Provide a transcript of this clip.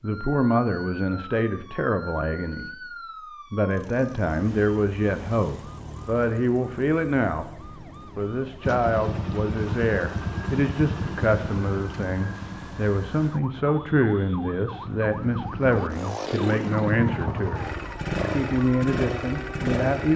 The poor mother was in a state of terrible agony, but at that time there was yet hope. "But he will feel it now, for this child was his heir. It is just the custom of the thing." There was something so true in this that Miss Clavering could make no answer to it, keeping me at a distance without even